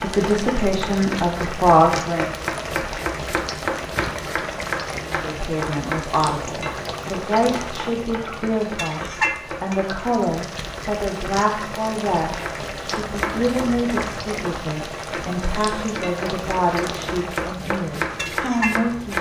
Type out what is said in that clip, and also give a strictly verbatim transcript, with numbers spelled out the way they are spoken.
The dissipation of the fog was audible. The light should be purified, and the color, whether black or red, should be evenly distributed and patches over the body, cheeks, and ears.